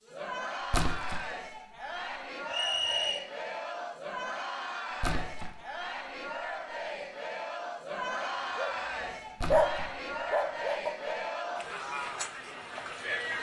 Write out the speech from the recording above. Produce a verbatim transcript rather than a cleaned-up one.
(no speech)